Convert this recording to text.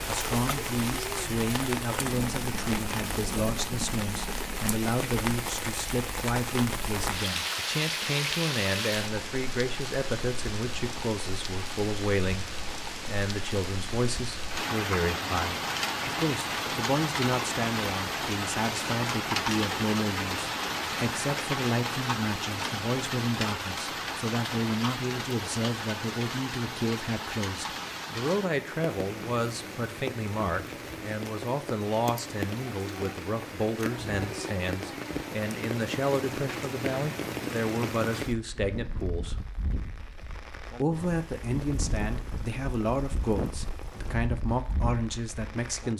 A strong breeze swaying the upper limbs of the tree had dislodged the snows and allowed the roots to slip quietly into place again. The chant came to an end, and the three gracious epithets in which it closes were full of wailing, and the children's voices were very high. Of course, the boys did not stand around, being satisfied they could be of no more use. Except for the lighting of matches, the boys were in darkness, so that they were not able to observe that the opening to the cave had closed. The road I traveled was but faintly marked, and was often lost and mingled with rough boulders and sands, and in the shallow depression of the valley, there were but a few stagnant pools. Over at the Indian stand, they have a lot of gourds, the kind of mock oranges that Mexicans